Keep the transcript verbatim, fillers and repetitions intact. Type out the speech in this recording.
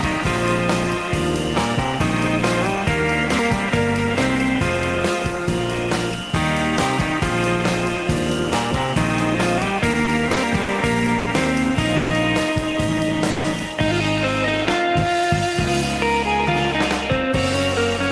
(no speech)